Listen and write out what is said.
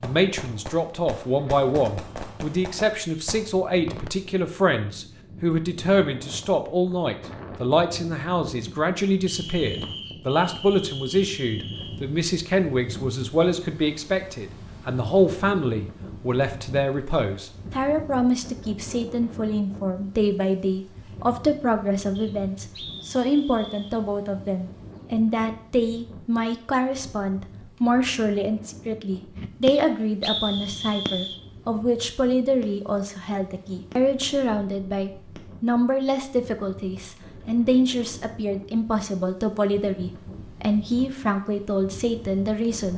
The matrons dropped off one by one, with the exception of 6 or 8 particular friends who were determined to stop all night. The lights in the houses gradually disappeared. The last bulletin was issued that Mrs. Kenwigs was as well as could be expected, and the whole family were left to their repose. Tara promised to keep Satan fully informed day by day of the progress of events so important to both of them, and that they might correspond more surely and secretly. They agreed upon a cipher, of which Polidori also held the key. Marriage surrounded by numberless difficulties and dangers appeared impossible to Polidori, and he frankly told Satan the reason